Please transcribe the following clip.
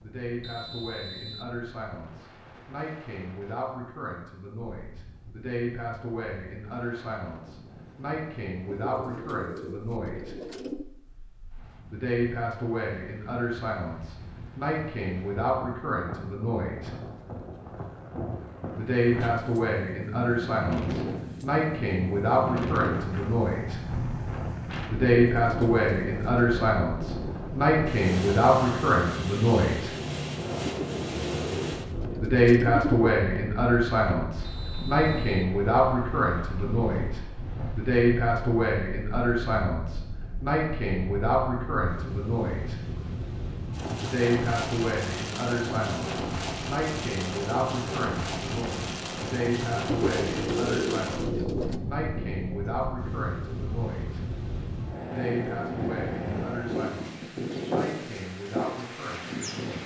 The day passed away in utter silence. Night came without recurrence of the noise. The day passed away in utter silence. Night came without recurrence of the noise. The day passed away in utter silence. Night came without recurrence of the noise. The day passed away in utter silence. Night came without recurrence of the noise. The day passed away in utter silence. Night came without recurrence of the noise. The day passed away in utter silence. Night came without recurrence of the noise. The day passed away in utter silence. Night came without recurrence of the noise. The day passed away in utter silence. Night came without recurrence of the noise. The day passed away in utter silence. Night came without recurrence of the noise. The day passed away in utter silence. Night came without recurrence of the noise.